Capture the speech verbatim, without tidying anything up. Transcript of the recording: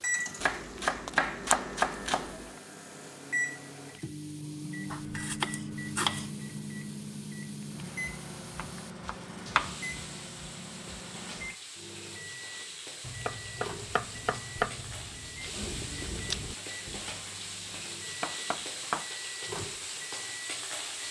(no speech)